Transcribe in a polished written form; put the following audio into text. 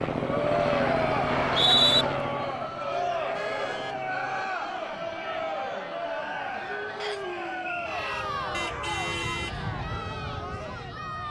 (no speech)